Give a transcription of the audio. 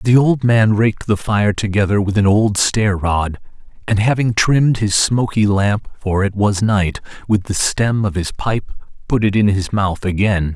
The old man raked the fire together with an old stair-rod, and having trimmed his smoky lamp, for it was night, with the stem of his pipe, put it in his mouth again,